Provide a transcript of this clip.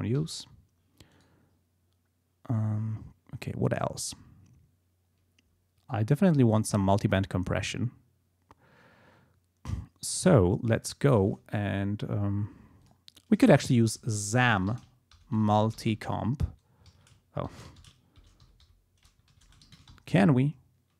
use. Okay, what else? I definitely want some multiband compression. So let's go and we could actually use ZAM multi-comp. Oh. Can we?